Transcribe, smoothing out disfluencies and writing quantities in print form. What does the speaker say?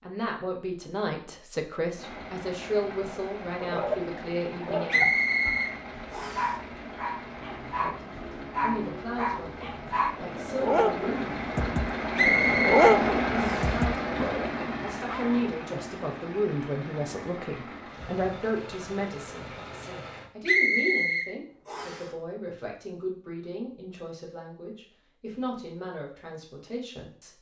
"And that won't be tonight," said Chris, as a shrill whistle rang out through the clear evening air. Only the clouds won't be, like silver on the moon. I stuck a needle just above the wound when he wasn't looking, and I broached his medicine at the sink. "I didn't mean anything," said the boy, reflecting good breeding in choice of language, if not in manner of transportation.